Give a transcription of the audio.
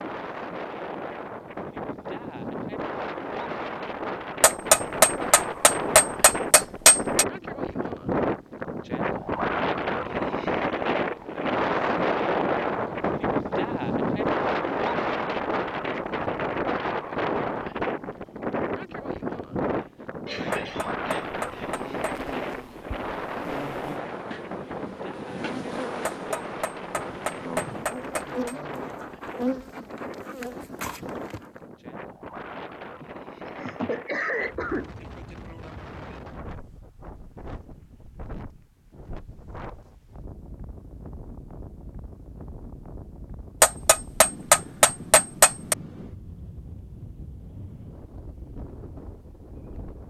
(no speech)